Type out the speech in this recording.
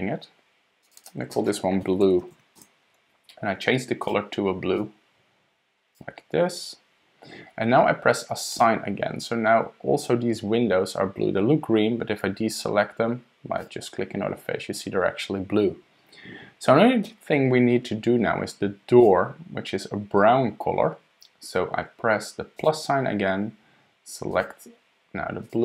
it. I'm going to call this one blue. And I change the color to a blue, like this. And now I press assign again. So now also these windows are blue. They look green, but if I deselect them, by just clicking on the face, you see they're actually blue. So another thing we need to do now is the door, which is a brown color. So I press the plus sign again, select now the blue.